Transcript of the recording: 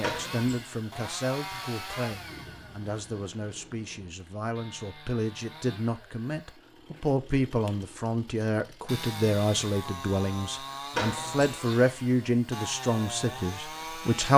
extended from Cassel to Courtrai, and as there was no species of violence or pillage it did not commit, the poor people on the frontier quitted their isolated dwellings and fled for refuge into the strong cities, which